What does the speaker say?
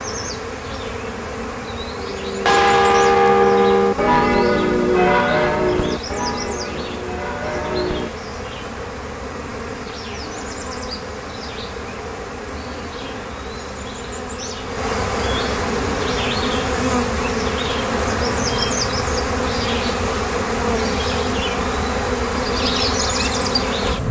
(no speech)